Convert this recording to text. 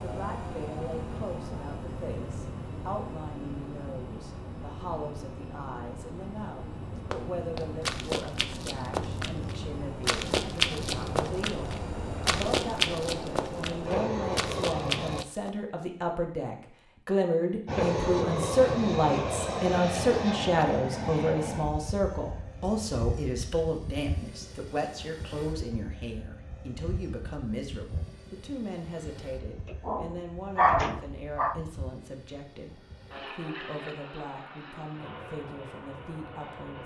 The black veil lay close about the face, outlining the nose, the hollows of the eyes, and the mouth. But whether the lips were a mustache and the chin a beard, it was not revealed. Above that lower lip, only one lamp swung from the center of the upper deck, glimmered and threw uncertain lights and uncertain shadows over a small circle. Also, it is full of dampness that wets your clothes and your hair until you become miserable. The two men hesitated, and then one of them, with an air of insolence, objected. Creep over the black, recumbent figure from the feet upward